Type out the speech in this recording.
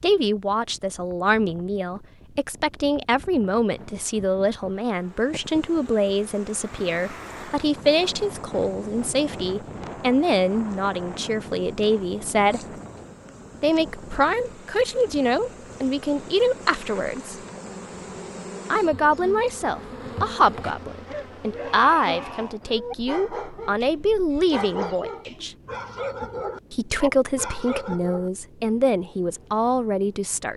Davy watched this alarming meal, expecting every moment to see the little man burst into a blaze and disappear, but he finished his coals in safety, and then, nodding cheerfully at Davy, said, "They make prime cushions, you know, and we can eat 'em afterwards. I'm a goblin myself, a hobgoblin, and I've come to take you on a believing voyage." He twinkled his pink nose, and then he was all ready to start.